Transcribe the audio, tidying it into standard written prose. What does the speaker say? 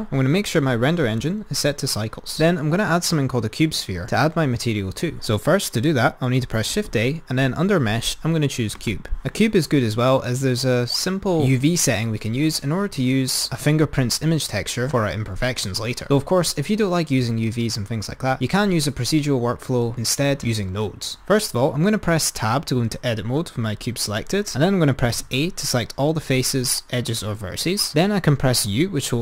I'm going to make sure my render engine is set to cycles. Then I'm going to add something called a cube sphere to add my material to. So first, to do that, I'll need to press Shift A, and then under mesh, I'm going to choose cube. A cube is good as well, as there's a simple UV setting we can use in order to use a fingerprints image texture for our imperfections later. Though of course, if you don't like using UVs and things like that, you can use a procedural workflow instead using nodes. First of all, I'm going to press Tab to go into edit mode with my cube selected, and then I'm going to press A to select all the faces, edges or vertices. Then I can press U, which will